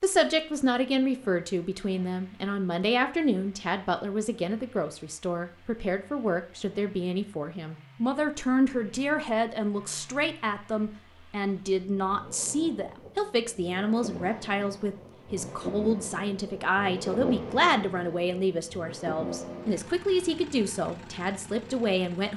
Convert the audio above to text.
The subject was not again referred to between them, and on Monday afternoon, Tad Butler was again at the grocery store, prepared for work should there be any for him. Mother turned her dear head and looked straight at them and did not see them. He'll fix the animals and reptiles with his cold scientific eye till they'll be glad to run away and leave us to ourselves. And as quickly as he could do so, Tad slipped away and went